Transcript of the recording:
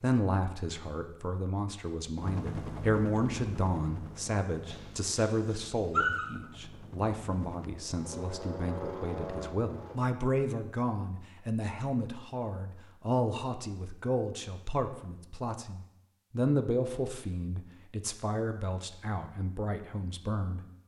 then laughed his heart, for the monster was minded, ere morn should dawn, savage, to sever the soul of each. Life from body, since lusty banquet waited his will. My brave are gone, and the helmet hard, all haughty with gold, shall part from its plotting. Then the baleful fiend its fire belched out, and bright homes burned.